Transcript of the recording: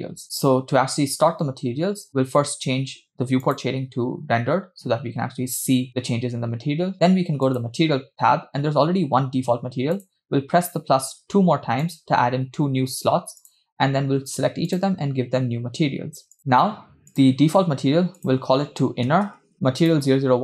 So to actually start the materials, we'll first change the viewport shading to rendered so that we can actually see the changes in the material. Then we can go to the material tab, and there's already one default material. We'll press the plus 2 more times to add in 2 new slots, and then we'll select each of them and give them new materials. Now the default material, we'll call it to inner material 001